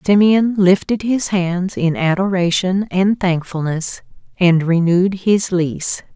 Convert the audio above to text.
Simeon lifted his hands in adoration and thankfulness and renewed his lease.